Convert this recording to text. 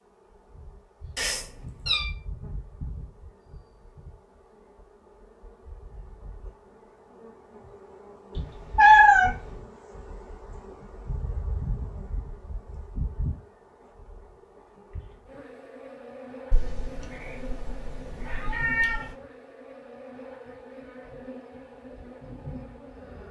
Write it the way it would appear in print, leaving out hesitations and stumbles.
(no speech)